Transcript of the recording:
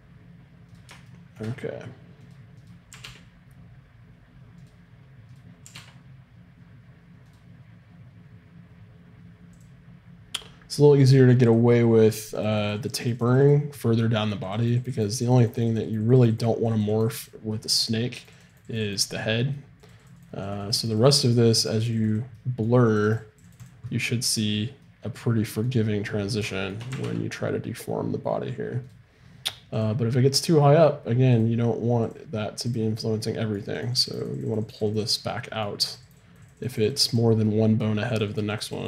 Okay. It's a little easier to get away with the tapering further down the body, because the only thing that you really don't want to morph with the snake is the head. So the rest of this, as you blur, you should see a pretty forgiving transition when you try to deform the body here. But if it gets too high up, again, you don't want that to be influencing everything. So you want to pull this back out if it's more than one bone ahead of the next one.